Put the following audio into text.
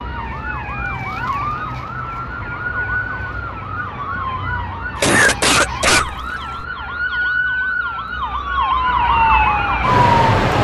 (no speech)